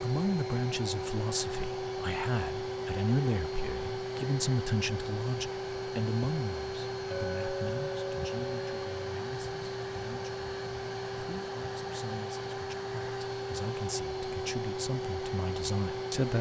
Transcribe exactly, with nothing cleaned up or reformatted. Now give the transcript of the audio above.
Among the branches of philosophy, I had, at an earlier period, given some attention to logic, and among those of the mathematics to geometrical analysis and algebra, three arts or sciences which ought, as I conceived, to contribute something to my design. Said that